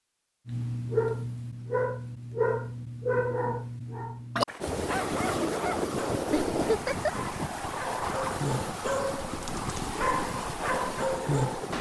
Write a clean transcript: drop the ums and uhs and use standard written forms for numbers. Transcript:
(no speech)